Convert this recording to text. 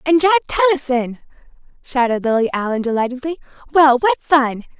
"And Jack Tennyson!" shouted Lily Allen delightedly. "Well, what fun!